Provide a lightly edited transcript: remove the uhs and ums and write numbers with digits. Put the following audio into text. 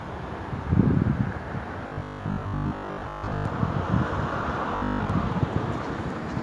(no speech)